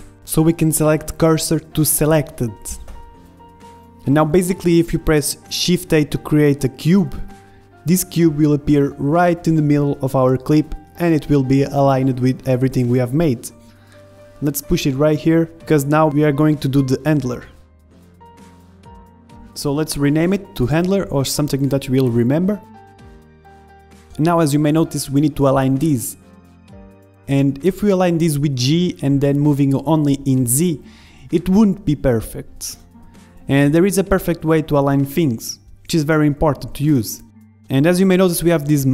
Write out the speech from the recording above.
So we can select cursor to selected. And now basically if you press Shift A to create a cube, this cube will appear right in the middle of our clip and it will be aligned with everything we have made. Let's push it right here, because now we are going to do the handler. So let's rename it to handler or something that you will remember. Now as you may notice, we need to align these. And if we align these with G and then moving only in Z, it wouldn't be perfect. And there is a perfect way to align things, which is very important to use. And as you may notice, we have this